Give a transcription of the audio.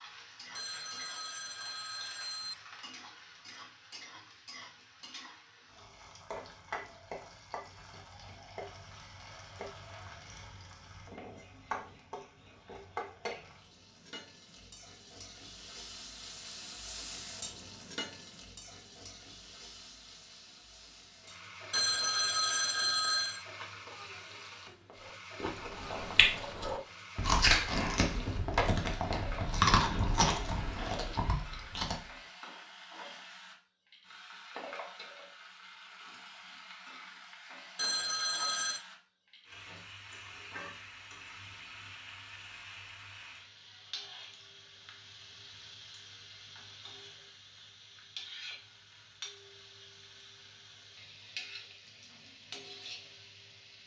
(no speech)